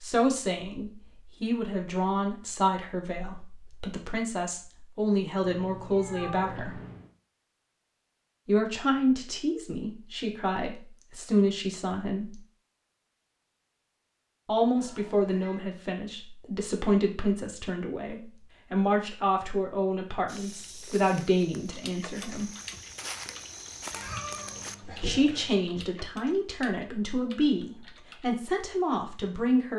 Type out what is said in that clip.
So saying, he would have drawn aside her veil, but the princess only held it more closely about her. "You are trying to tease me," she cried as soon as she saw him. Almost before the gnome had finished, the disappointed princess turned away and marched off to her own apartments without deigning to answer him. She changed a tiny turnip into a bee and sent him off to bring her